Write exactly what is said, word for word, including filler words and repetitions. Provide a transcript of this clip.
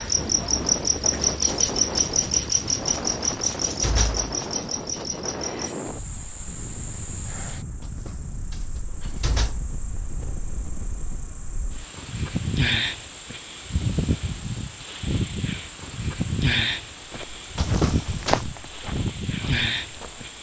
(no speech)